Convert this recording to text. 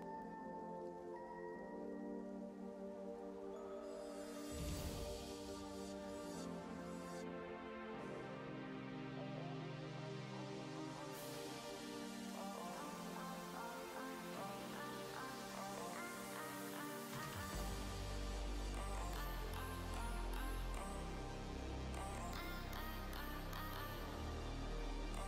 (no speech)